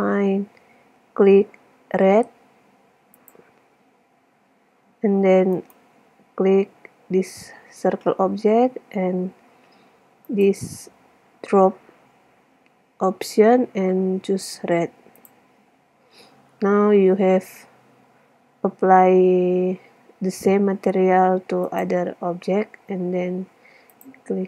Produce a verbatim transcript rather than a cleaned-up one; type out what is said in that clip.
line, click red, and then click this circle object and this drop option and choose red. Now you have apply the same material to other object and then click